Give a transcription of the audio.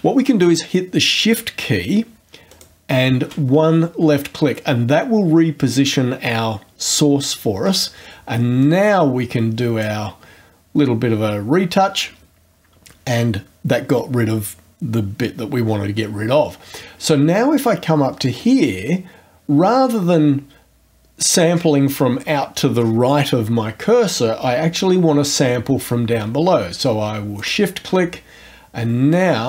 what we can do is hit the Shift key and one left click, and that will reposition our source for us. And now we can do our little bit of a retouch, and that got rid of the bit that we wanted to get rid of. So now if I come up to here, rather than sampling from out to the right of my cursor, I actually want to sample from down below. So I will Shift click, and now